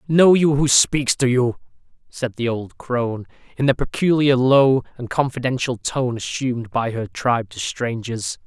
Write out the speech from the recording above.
"Know you who speaks to you?" said the old crone, in the peculiar low and confidential tone assumed by her tribe to strangers.